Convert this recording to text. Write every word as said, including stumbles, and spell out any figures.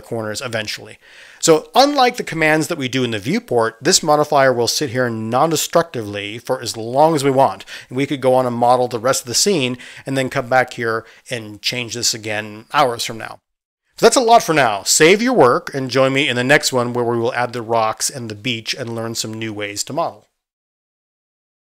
corners eventually. So unlike the commands that we do in the viewport, this modifier will sit here non-destructively for as long as we want. And we could go on and model the rest of the scene and then come back here and change this again hours from now. So that's a lot for now. Save your work and join me in the next one where we will add the rocks and the beach and learn some new ways to model.